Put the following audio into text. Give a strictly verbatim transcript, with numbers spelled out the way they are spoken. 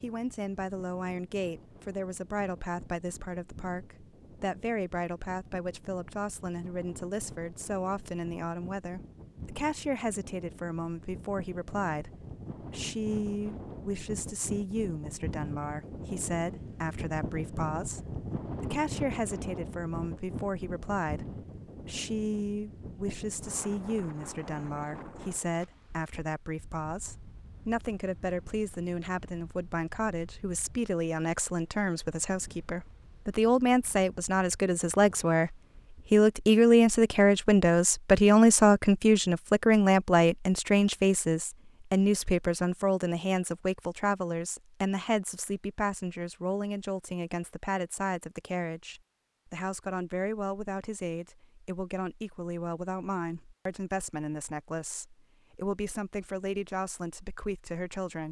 He went in by the low iron gate, for there was a bridle path by this part of the park, that very bridle path by which Philip Jocelyn had ridden to Lisford so often in the autumn weather. The cashier hesitated for a moment before he replied. "She wishes to see you, Mister Dunbar," he said, after that brief pause. The cashier hesitated for a moment before he replied. "She wishes to see you, Mister Dunbar," he said, after that brief pause. Nothing could have better pleased the new inhabitant of Woodbine Cottage, who was speedily on excellent terms with his housekeeper. But the old man's sight was not as good as his legs were. He looked eagerly into the carriage windows, but he only saw a confusion of flickering lamplight and strange faces, and newspapers unfurled in the hands of wakeful travelers, and the heads of sleepy passengers rolling and jolting against the padded sides of the carriage. "The house got on very well without his aid. It will get on equally well without mine. Large investment in this necklace. It will be something for Lady Jocelyn to bequeath to her children.